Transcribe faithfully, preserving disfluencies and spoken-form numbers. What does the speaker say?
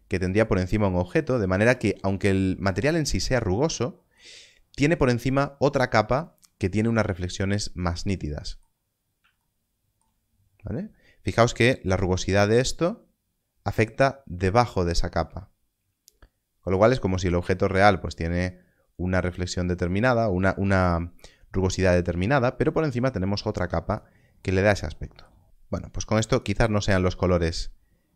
que tendría por encima un objeto, de manera que, aunque el material en sí sea rugoso, tiene por encima otra capa que tiene unas reflexiones más nítidas. ¿Vale? Fijaos que la rugosidad de esto afecta debajo de esa capa. Con lo cual es como si el objeto real pues tiene una reflexión determinada, una, una rugosidad determinada, pero por encima tenemos otra capa que le da ese aspecto. Bueno, pues con esto quizás no sean los colores